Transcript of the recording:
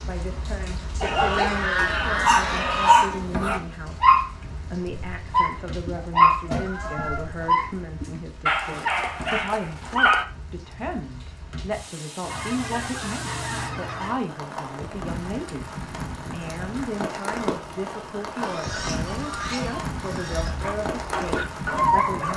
By this time, the landlord in the meeting house, and the accents of the Reverend Mr. Dimmesdale were heard commencing his discourse. But I am quite determined. Let the result be what it may, that I will marry the young lady. And in time of difficulty or peril, we ask for the welfare of the state, that will